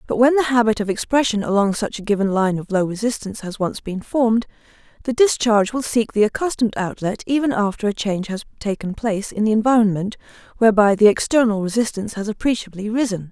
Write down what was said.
But when the habit of expression along such a given line of low resistance has once been formed, the discharge will seek the accustomed outlet even after a change has taken place in the environment whereby the external resistance has appreciably risen.